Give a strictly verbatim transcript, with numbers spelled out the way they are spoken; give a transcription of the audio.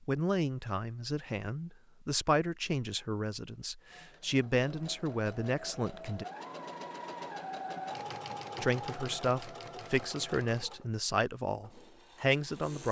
When laying time is at hand, the Spider changes her residence. She abandons her web in excellent condition. Strength of her stuff, fixes her nest in the sight of all, hangs it on the